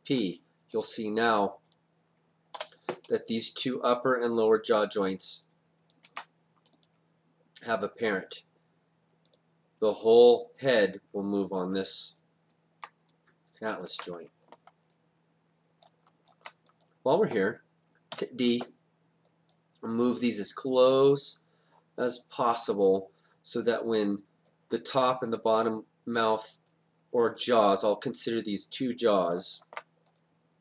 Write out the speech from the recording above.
P. You'll see now that these two upper and lower jaw joints have a parent. The whole head will move on this atlas joint. While we're here, D, move these as close as possible so that when the top and the bottom mouth or jaws, I'll consider these two jaws,